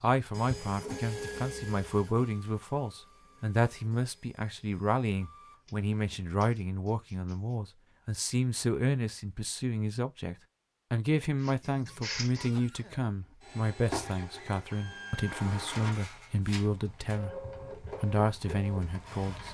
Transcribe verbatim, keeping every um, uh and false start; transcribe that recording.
I, for my part, began to fancy my forebodings were false, and that he must be actually rallying when he mentioned riding and walking on the moors, and seemed so earnest in pursuing his object, and gave him my thanks for permitting you to come. My best thanks, Catherine, started from his slumber in bewildered terror, and asked if anyone had called.